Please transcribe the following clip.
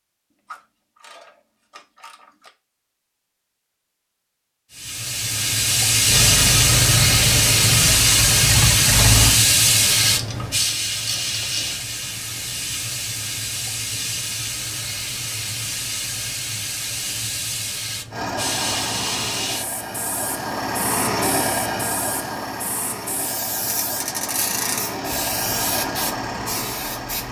(no speech)